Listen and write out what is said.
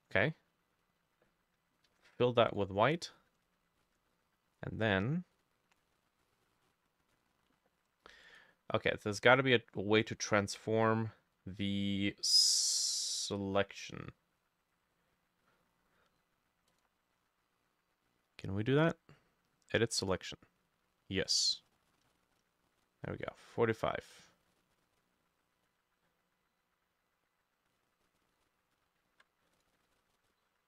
Okay. Fill that with white. And then... Okay, there's got to be a way to transform the selection. Can we do that? Edit selection. Yes. There we go. 45.